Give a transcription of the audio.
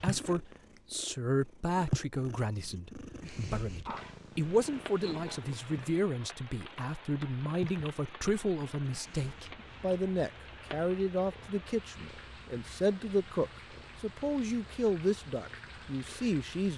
As for Sir Patrick O'Grandison, Baronet, it wasn't for the likes of his reverence to be after the minding of a trifle of a mistake. By the neck, carried it off to the kitchen, and said to the cook, "Suppose you kill this duck, you see she's